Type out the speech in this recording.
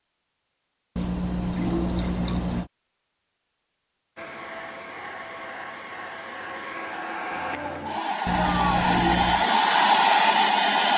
(no speech)